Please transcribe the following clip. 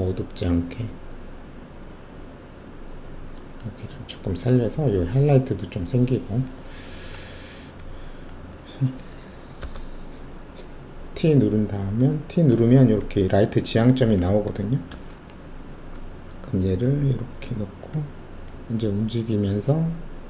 어둡지 않게 여기 좀 조금 살려서 요 하이라이트도 좀 생기고, 그래서 T 누르면 이렇게 라이트 지향점이 나오거든요. 그럼 얘를 이렇게 놓고 이제 움직이면서